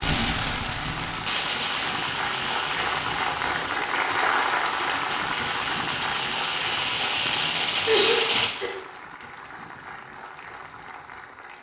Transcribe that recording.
(no speech)